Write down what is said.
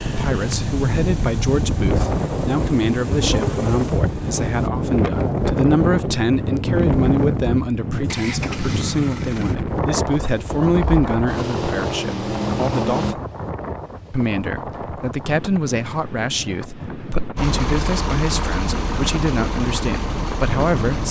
Pirates, who were headed by George Booth, now commander of the ship, went on board, as they had often done, to the number of 10, and carried money with them under pretence of purchasing what they wanted. This Booth had formerly been gunner of a pirate ship, called the Dolphin, commander. That the captain was a hot rash youth, put into business by his friends, which he did not understand. But however,